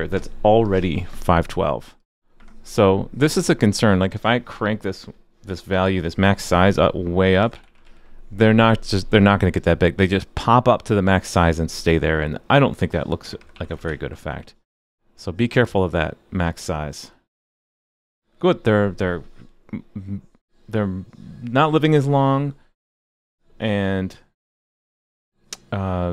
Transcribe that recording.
that's already 512. So this is a concern. Like if I crank this value, this max size way up, they're not going to get that big. They just pop up to the max size and stay there, and I don't think that looks like a very good effect. So be careful of that max size. Good, they're not living as long, and